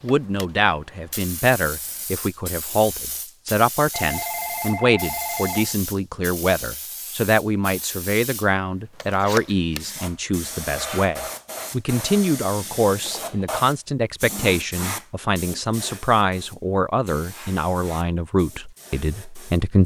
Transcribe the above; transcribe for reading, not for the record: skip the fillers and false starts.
would no doubt have been better if we could have halted, set up our tent, and waited for decently clear weather, so that we might survey the ground at our ease and choose the best way. We continued our course in the constant expectation of finding some surprise or other in our line of route, and to